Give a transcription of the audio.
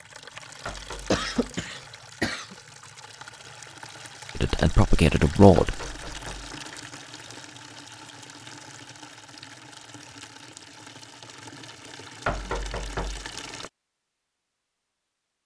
And propagated abroad.